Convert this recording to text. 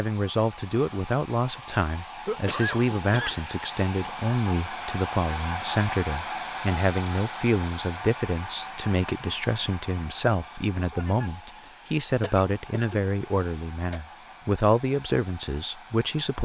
having resolved to do it without loss of time, as his leave of absence extended only to the following Saturday, and having no feelings of diffidence to make it distressing to himself even at the moment, he set about it in a very orderly manner, with all the observances which he supposed